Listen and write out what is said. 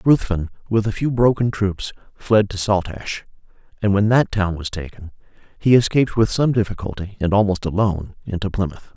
Ruthven, with a few broken troops, fled to Saltash, and when that town was taken, he escaped with some difficulty and almost alone into Plymouth.